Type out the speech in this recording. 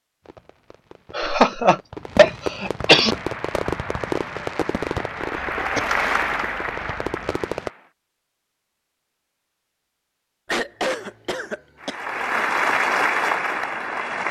(no speech)